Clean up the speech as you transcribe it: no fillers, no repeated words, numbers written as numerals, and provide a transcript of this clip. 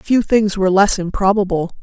Few things were less improbable.